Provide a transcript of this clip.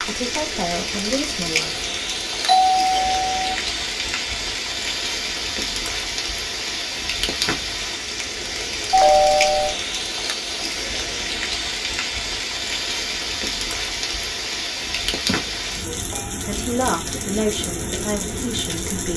hafif yapabiliriz mi? Getting luck with the notion that my intention could be